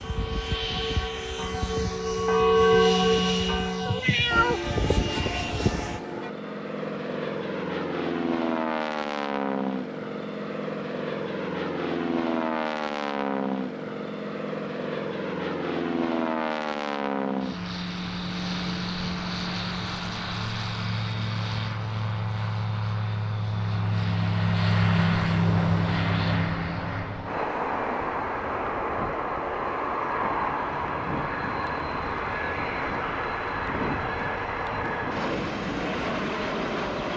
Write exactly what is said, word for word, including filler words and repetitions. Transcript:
(no speech)